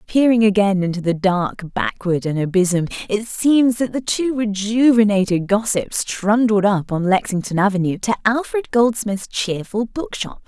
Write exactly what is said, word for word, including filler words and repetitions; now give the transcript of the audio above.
Peering again into the dark backward and abysm, it seems that the two rejuvenated gossips trundled up on Lexington Avenue to Alfred Goldsmith's cheerful bookshop.